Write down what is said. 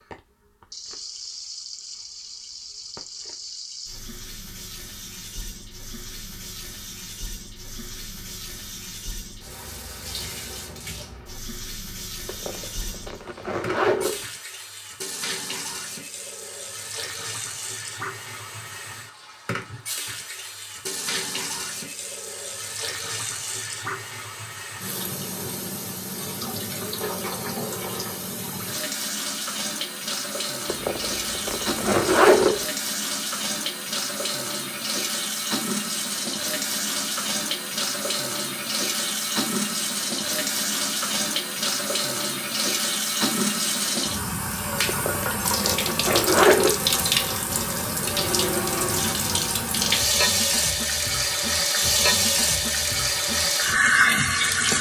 (no speech)